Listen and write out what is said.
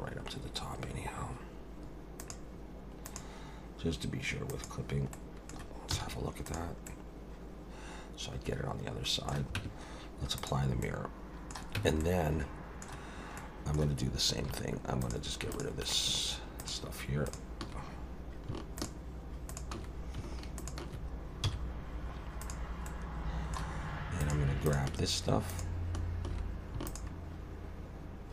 right up to the top anyhow. Just to be sure with clipping. Let's have a look at that. So I get it on the other side. Let's apply the mirror. And then I'm going to do the same thing. I'm going to just get rid of this stuff here. And I'm going to grab this stuff.